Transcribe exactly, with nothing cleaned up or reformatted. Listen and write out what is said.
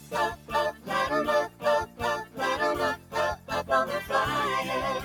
(no speech)